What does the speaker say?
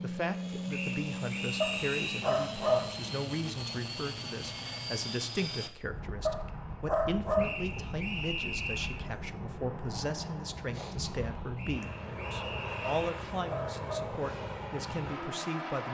The fact that the bee huntress carries a heavy paunch is no reason to refer to this as a distinctive characteristic. What infinitely tiny midges does she capture before possessing the strength to stab her bee? All are climbing so support, as can be perceived by the